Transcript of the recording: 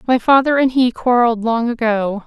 My father and he quarreled long ago.